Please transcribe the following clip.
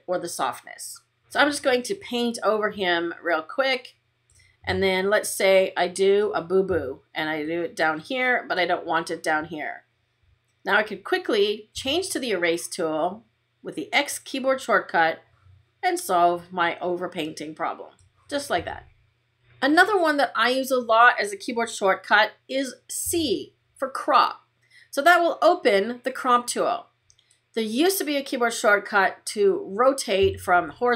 or the softness. So I'm just going to paint over him real quick. And then let's say I do a boo-boo and I do it down here, but I don't want it down here. Now I could quickly change to the erase tool with the X keyboard shortcut and solve my overpainting problem, just like that. Another one that I use a lot as a keyboard shortcut is C for crop. So that will open the crop tool. There used to be a keyboard shortcut to rotate from horizontal